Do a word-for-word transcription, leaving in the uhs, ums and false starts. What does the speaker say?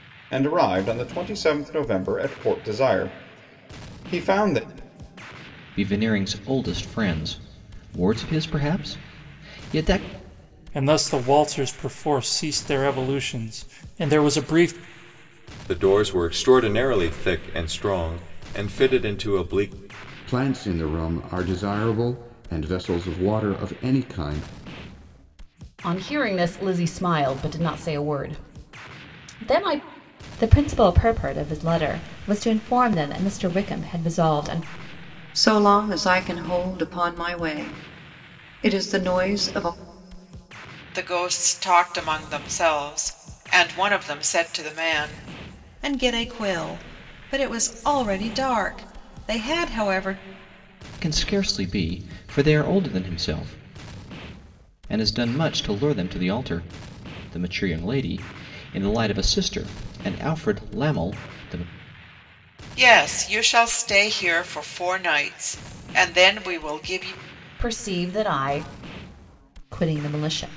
and arrived on the twenty-seventh of November at Port Desire. He found that be Veneering's oldest friends. Wards of his, perhaps? Yet that... And thus the waltzers perforce ceased their evolutions, and there was a brief... The doors were extraordinarily thick and strong, and fitted into oblique... Plants in the room are desirable, and vessels of water of any kind. On hearing this, Lizzie smiled, but did not say a word. Then I... The principal purport of his letter was to inform them that Mister Wickham had resolved on... So long as I can hold upon my way, it is the noise of a... The ghosts talked among themselves, and one of them said to the man, and get a quill, but it was already dark. They had, however... Can scarcely be, for they are older than himself, and has done much to lure them to the altar. The mature young lady, in the light of a sister, and Alfred Lamel, the... Yes, you shall stay here for four nights, and then we will give you... Perceive that I, quitting the militia,